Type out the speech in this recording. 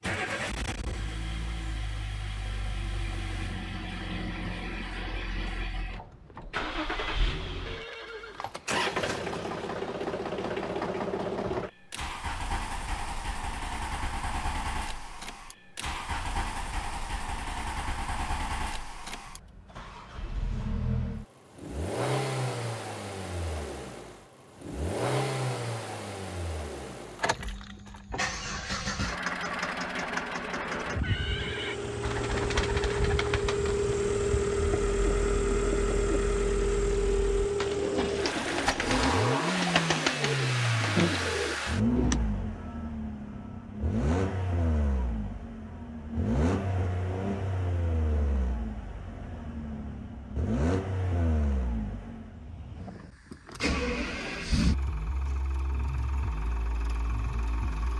(no speech)